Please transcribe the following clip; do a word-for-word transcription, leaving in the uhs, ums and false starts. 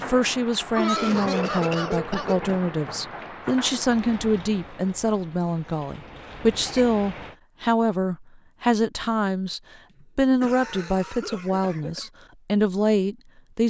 First she was frantic and melancholy by quick alternatives, then she sunk into a deep and settled melancholy, which still, however, has at times been interrupted by fits of wildness, and of late these